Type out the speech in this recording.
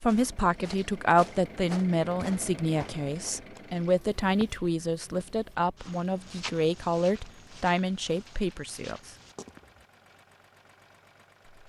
From his pocket he took out the thin metal insignia case, and with the tiny tweezers lifted up one of the gray-colored, diamond-shaped paper seals.